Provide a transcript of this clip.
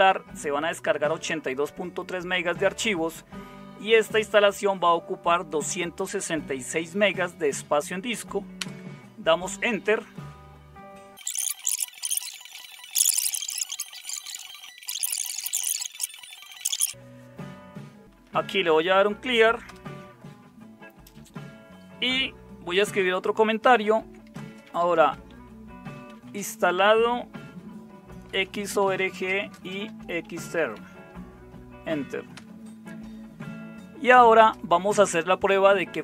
se van a descargar 82.3 megas de archivos y esta instalación va a ocupar 266 megas de espacio en disco. Damos Enter. Aquí le voy a dar un Clear y voy a escribir otro comentario. Ahora, instalado Xorg y Xterm. Enter. Y ahora vamos a hacer la prueba de que